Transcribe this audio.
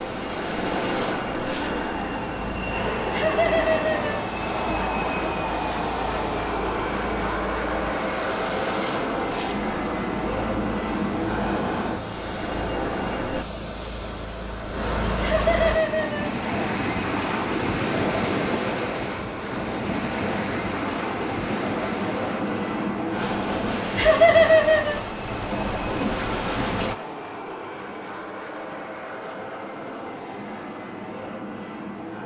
(no speech)